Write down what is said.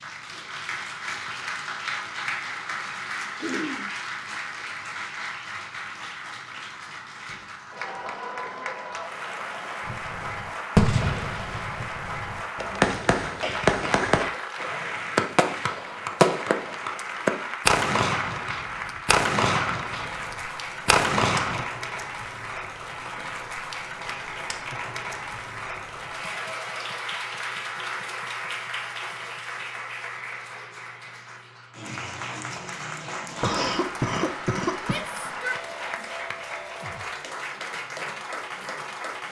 (no speech)